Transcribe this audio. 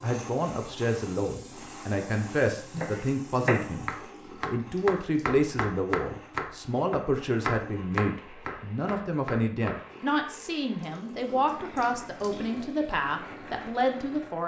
I had gone upstairs alone, and I confess the thing puzzled me. In 2 or 3 places in the wall, small apertures had been made, none of them of any depth. Not seeing him, they walked across the opening to the path that led through the forest